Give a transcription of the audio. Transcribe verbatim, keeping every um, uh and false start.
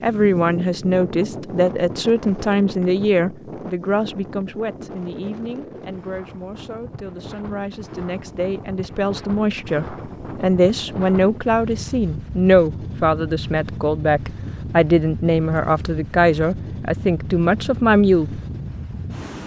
Everyone has noticed that at certain times in the year, the grass becomes wet in the evening and grows more so till the sun rises the next day and dispels the moisture. And this when no cloud is seen. No, Father de Smet called back. I didn't name her after the Kaiser. I think too much of my mule.